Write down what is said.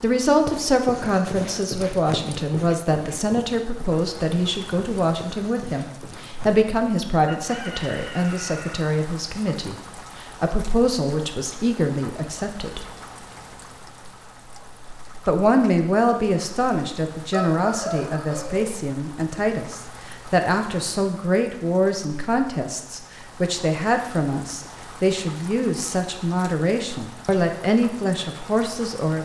The result of several conferences with Washington was that the senator proposed that he should go to Washington with him and become his private secretary and the secretary of his committee, a proposal which was eagerly accepted. But one may well be astonished at the generosity of Vespasian and Titus, that after so great wars and contests which they had from us, they should use such moderation, or let any flesh of horses or